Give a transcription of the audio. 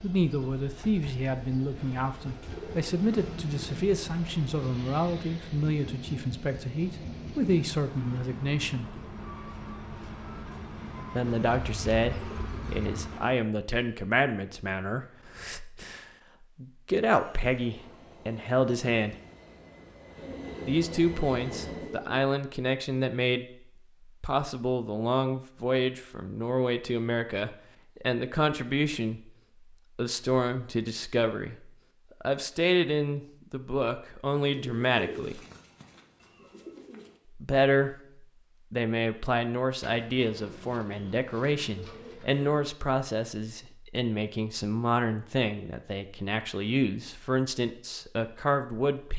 Neither were the thieves he had been looking after. They submitted to the severe sanctions of a morality familiar to Chief Inspector Heat with a certain resignation. Then the doctor said, "I am the 10 Commandments manner. Get out, Peggy," and held his hand. These 2 points, the island connection that made possible the long voyage from Norway to America, and the contribution of Storm to discovery, I've stated in the book only dramatically. Better, they may apply Norse ideas of form and decoration, and Norse processes in making some modern thing that they can actually use. For instance, a carved wood